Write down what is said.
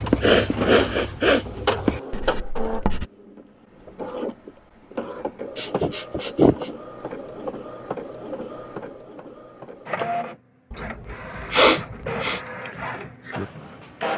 (no speech)